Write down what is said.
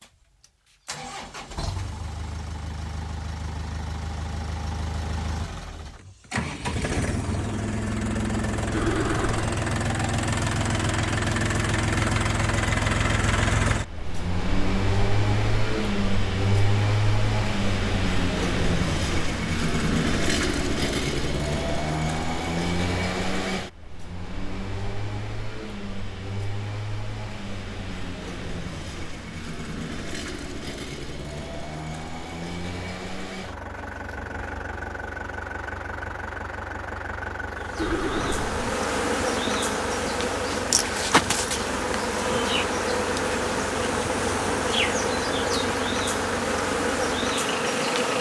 (no speech)